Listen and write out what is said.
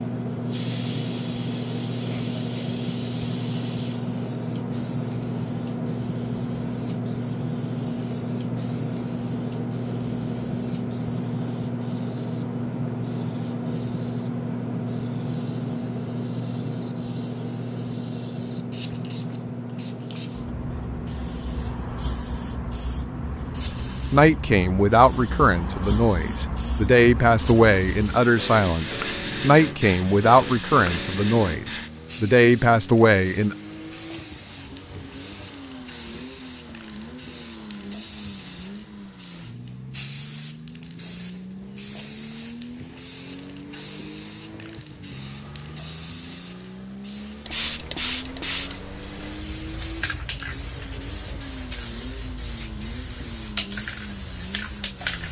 Night came without recurrence of the noise. The day passed away in utter silence. Night came without recurrence of the noise. The day passed away in